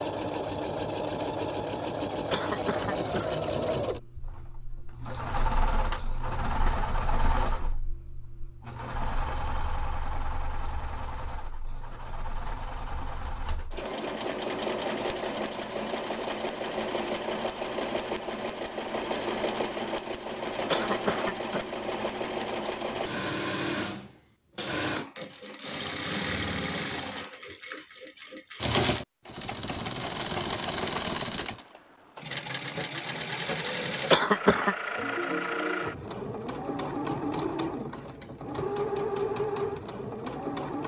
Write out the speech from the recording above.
(no speech)